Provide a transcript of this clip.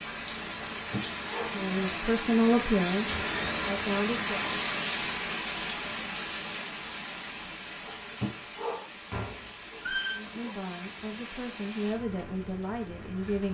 And his personal appearance has now described. Nearby was a person who evidently delighted in giving